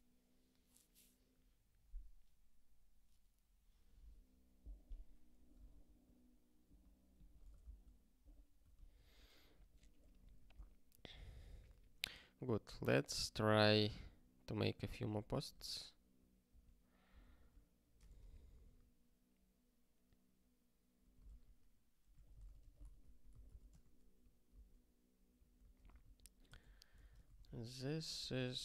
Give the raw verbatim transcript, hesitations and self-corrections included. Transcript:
Good, let's try to make a few more posts. This is